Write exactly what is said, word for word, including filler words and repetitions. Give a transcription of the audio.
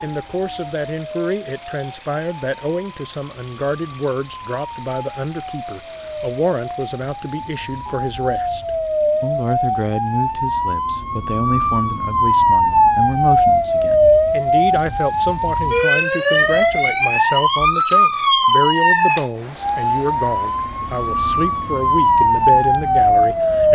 In the course of that inquiry, it transpired that owing to some unguarded words dropped by the underkeeper, a warrant was about to be issued for his arrest. Old Arthur Grad moved his lips, but they only formed an ugly smile, and were motionless again. Indeed, I felt somewhat inclined to congratulate myself on the change. Burial of the bones, and you are gone. I will sleep for a week in the bed in the gallery,